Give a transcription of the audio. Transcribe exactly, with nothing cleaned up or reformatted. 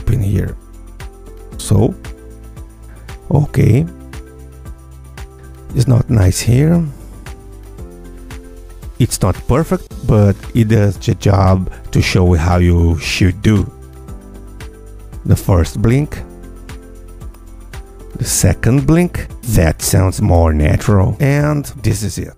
in here. So, okay, it's not nice here. It's not perfect, but it does the job to show how you should do. The first blink, the second blink, that sounds more natural, and this is it.